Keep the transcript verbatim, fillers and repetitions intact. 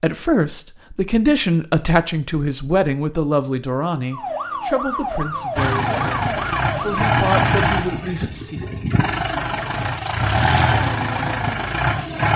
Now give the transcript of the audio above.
At first, the condition attaching to his wedding with the lovely Dorani troubled the Prince very much, for he thought that he would be deceived.